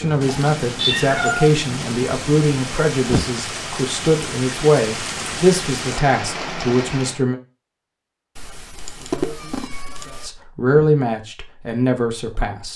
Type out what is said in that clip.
of his method, its application, and the uprooting of prejudices which stood in its way, this was the task to which Mr. rarely matched and never surpassed.